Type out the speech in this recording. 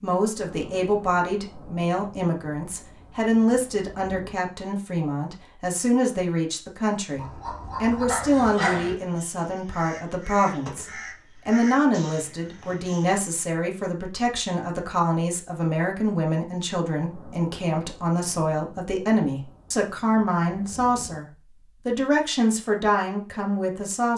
Most of the able-bodied male immigrants had enlisted under Captain Fremont as soon as they reached the country, and were still on duty in the southern part of the province, and the non-enlisted were deemed necessary for the protection of the colonies of American women and children encamped on the soil of the enemy. It's a carmine saucer. The directions for dyeing come with the saucer.